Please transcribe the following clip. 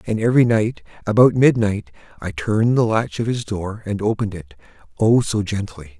And every night, about midnight, I turned the latch of his door and opened it, oh so gently.